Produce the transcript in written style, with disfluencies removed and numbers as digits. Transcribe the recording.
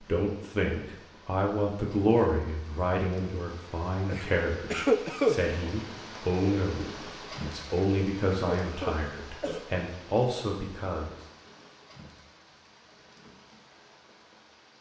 Don't think I want the glory of riding in your fine carriage, said he. Oh no, it's only because I am tired, and also because